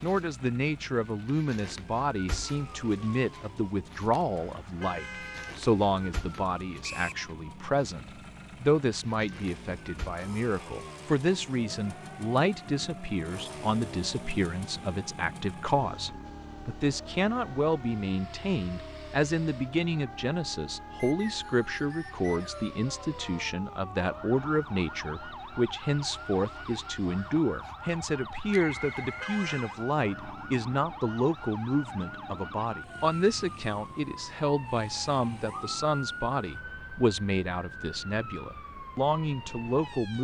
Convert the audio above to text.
nor does the nature of a luminous body seem to admit of the withdrawal of light, so long as the body is actually present, though this might be effected by a miracle. For this reason, light disappears on the disappearance of its active cause. But this cannot well be maintained, as in the beginning of Genesis, Holy Scripture records the institution of that order of nature which henceforth is to endure. Hence it appears that the diffusion of light is not the local movement of a body. On this account, it is held by some that the sun's body was made out of this nebula, belonging to local movement